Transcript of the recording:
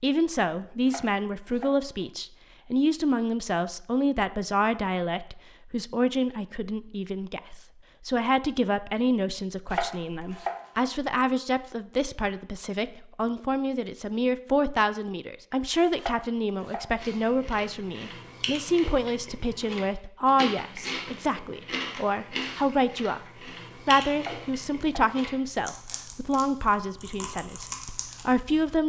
Even so, these men were frugal of speech, and used among themselves only that bizarre dialect whose origin I couldn't even guess. So I had to give up any notions of questioning them. As for the average depth of this part of the Pacific, I'll inform you that it's a mere 4,000 meters. I'm sure that Captain Nemo expected no replies from me, and it seemed pointless to pitch in with, "Ah, yes, exactly," or "How right you are." Rather, he was simply talking to himself, with long pauses between sentences. Are a few of them